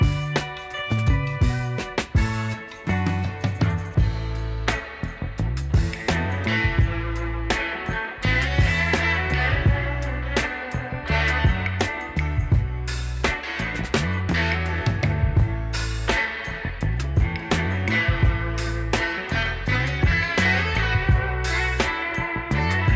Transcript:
(no speech)